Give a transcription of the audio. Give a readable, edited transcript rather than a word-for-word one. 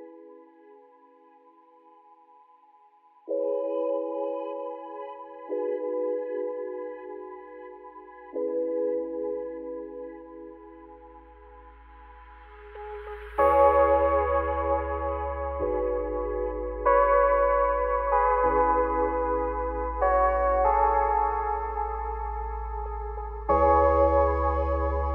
(no speech)